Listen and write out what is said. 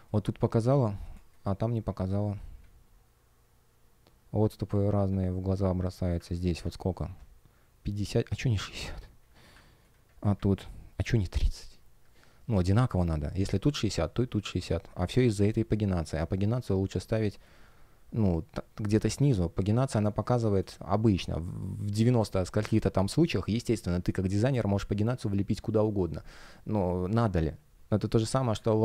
Вот тут показала, а там не показала. Отступы разные в глаза бросаются. Здесь вот сколько? 50. А что не 60? А тут? А что не 30? Ну, одинаково надо. Если тут 60, то и тут 60. А все из-за этой пагинации. А пагинацию лучше ставить, ну, где-то снизу. Пагинация, она показывает обычно. В 90 скольких-то там случаях, естественно, ты как дизайнер можешь пагинацию влепить куда угодно. Но надо ли? Это то же самое, что